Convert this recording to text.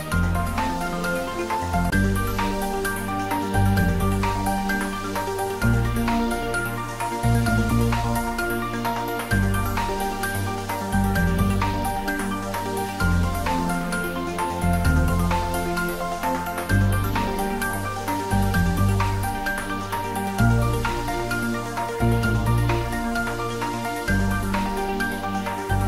(no speech)